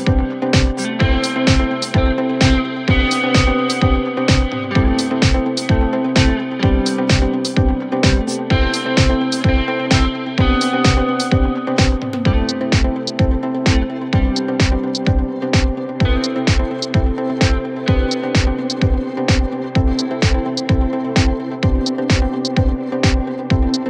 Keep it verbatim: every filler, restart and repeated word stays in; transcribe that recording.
(no speech)